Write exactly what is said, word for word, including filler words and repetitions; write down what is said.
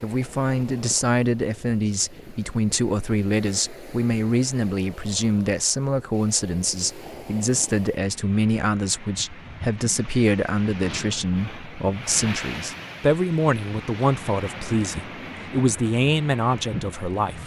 If we find decided affinities between two or three letters, we may reasonably presume that similar coincidences existed as to many others which have disappeared under the attrition of centuries. Every morning with the one thought of pleasing. It was the aim and object of her life.